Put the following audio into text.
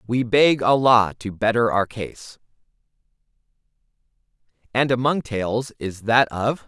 We beg Allah to better our case. And among tales is that of